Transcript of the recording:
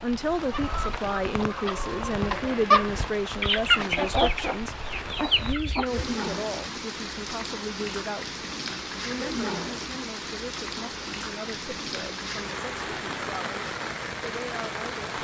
Until the wheat supply increases and the Food Administration lessens restrictions, use no wheat at all, which you can possibly do without. Remember, you can make delicious muffins and other thick breads from the substitute flours, the way our